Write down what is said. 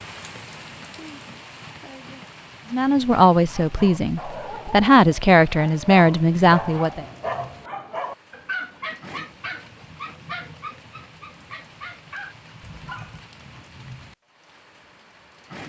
His manners were always so pleasing. That had his character and his marriage been exactly what they...